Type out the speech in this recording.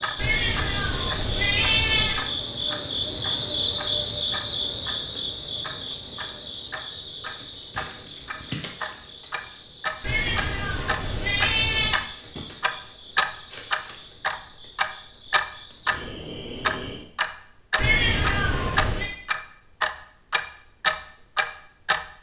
(no speech)